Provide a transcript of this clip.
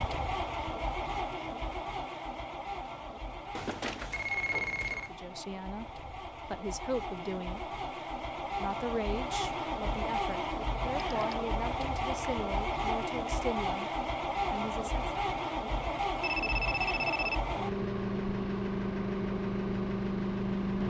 to Josiana, but his hope of doing it. Not the rage, but the effort. Therefore he had nothing to dissimulate nor to extenuate, and his assessment.